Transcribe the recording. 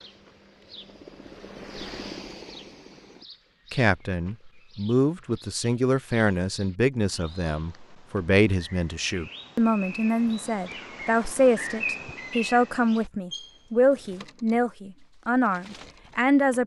Captain, moved with the singular fairness and bigness of them, forbade his men to shoot. A moment, and then he said, "Thou sayest it. He shall come with me. Will he, nill he, unarmed, and as a